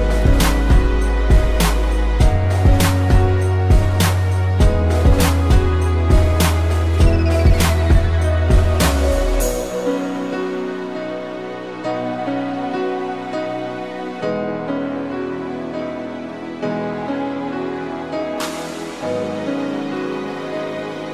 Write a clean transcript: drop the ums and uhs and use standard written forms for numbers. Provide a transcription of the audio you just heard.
(no speech)